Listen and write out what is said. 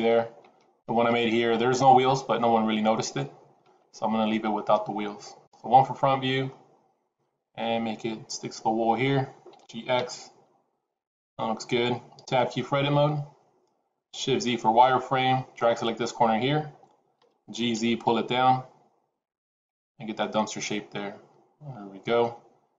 there. The one I made here, there's no wheels, but no one really noticed it. So I'm going to leave it without the wheels. So one for front view, and make it stick to the wall here. GX. That looks good. Tab key for edit mode. Shift Z for wireframe. Drag select this corner here. GZ, pull it down, and get that dumpster shape there. There we go.